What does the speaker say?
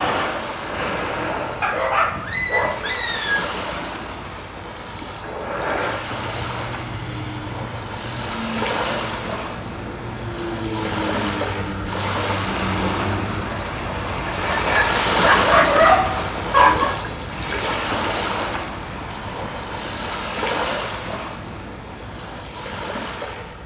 (no speech)